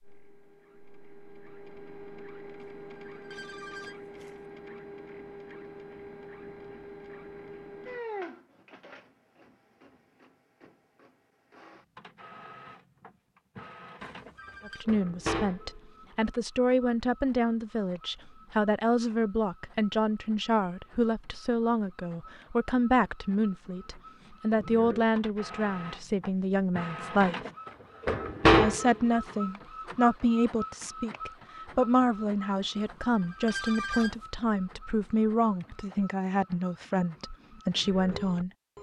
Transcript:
The afternoon was spent, and the story went up and down the village, how that Elzevir Block and John Trenchard, who left so long ago, were come back to Moonfleet, and that the old lander was drowned, saving the young man's life. I said nothing, not being able to speak, but marveling how she had come just in the point of time to prove me wrong to think I had no friend, and she went on.